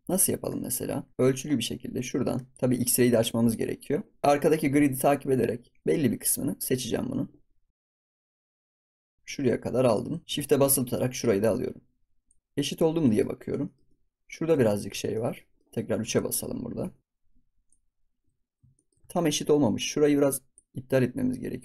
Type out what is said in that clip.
Nasıl yapalım mesela? Ölçülü bir şekilde şuradan, tabii X-Ray'i de açmamız gerekiyor. Arkadaki grid'i takip ederek belli bir kısmını seçeceğim bunun. Şuraya kadar aldım. Shift'e basılı tutarak şurayı da alıyorum. Eşit oldu mu diye bakıyorum. Şurada birazcık şey var. Tekrar 3'e basalım burada. Tam eşit olmamış. Şurayı biraz iptal etmemiz gerekiyor.